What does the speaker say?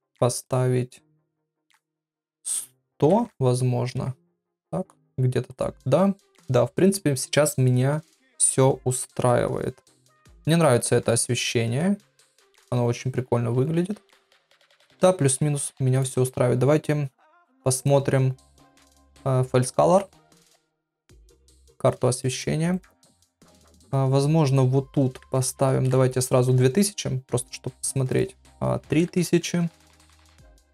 поставить 100, возможно. Так, где-то так, да. Да, в принципе, сейчас меня все устраивает. Мне нравится это освещение. Оно очень прикольно выглядит. Да, плюс-минус меня все устраивает. Давайте посмотрим False Color. Карту освещения. Возможно, вот тут поставим, давайте сразу 2000, просто чтобы посмотреть. 3000.